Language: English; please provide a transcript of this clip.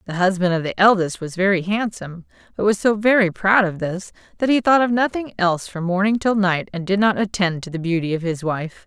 The husband of the eldest was very handsome, but was so very proud of this that he thought of nothing else from morning till night and did not attend to the beauty of his wife.